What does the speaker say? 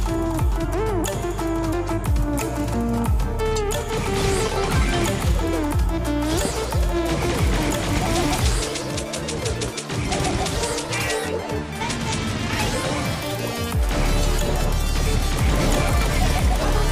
(no speech)